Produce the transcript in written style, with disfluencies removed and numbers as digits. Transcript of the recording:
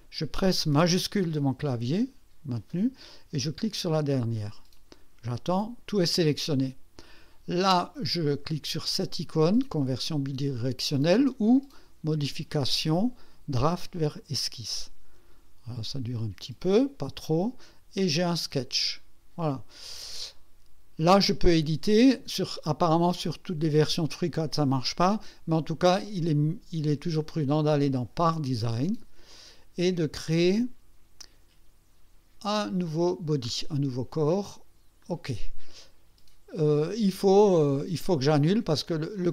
Je presse majuscule de mon clavier, maintenu, et je clique sur la dernière. J'attends, tout est sélectionné. Là, je clique sur cette icône, conversion bidirectionnelle ou modification, draft vers esquisse. Alors, ça dure un petit peu, pas trop, et j'ai un sketch. Voilà. Là, je peux éditer, apparemment sur toutes les versions de FreeCAD, ça ne marche pas, mais en tout cas, il est toujours prudent d'aller dans Part Design et de créer un nouveau body, un nouveau corps. OK. Il faut que j'annule parce que le